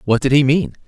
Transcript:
What did he mean?